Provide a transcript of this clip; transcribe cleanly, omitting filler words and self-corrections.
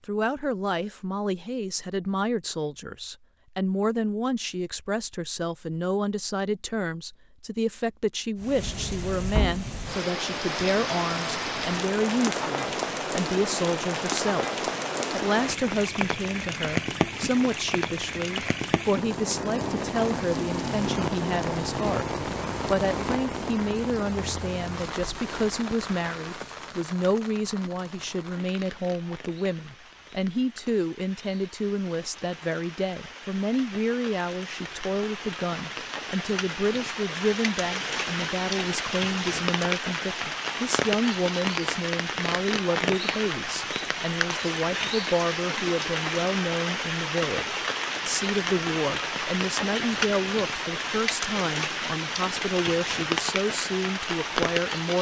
Throughout her life Molly Hays had admired soldiers, and more than once she expressed herself in no undecided terms to the effect that she wished she were a man so that she could bear arms and wear a uniform and be a soldier herself. At last her husband came to her, somewhat sheepishly, for he disliked to tell her the intention he had in his heart. But at length he made her understand that just because he was married was no reason why he should remain at home with the women, and he too intended to enlist that very day. For many weary hours she toiled at the gun until the British were driven back and the battle was claimed as an American victory. This young woman was named Molly Ludwig Hays and was the wife of a barber who had been well known in the village, seat of the war, and Miss Nightingale looked for the first time on the hospital where she was so soon to acquire immortal